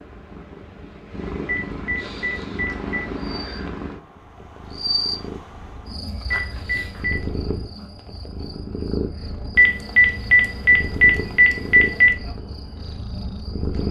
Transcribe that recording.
(no speech)